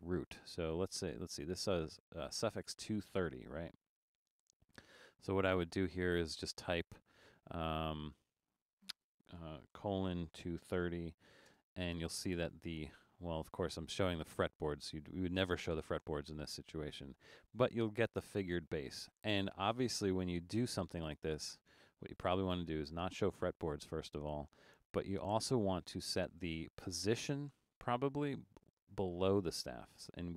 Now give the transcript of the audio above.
root. So let's see, this says suffix 230, right? So what I would do here is just type colon 230, and you'll see that well, of course, I'm showing the fretboards. You would never show the fretboards in this situation, but you'll get the figured bass. And obviously, when you do something like this, what you probably want to do is not show fretboards, first of all, but you also want to set the position probably below the staff. And